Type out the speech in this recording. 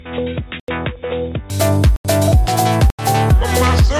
(no speech)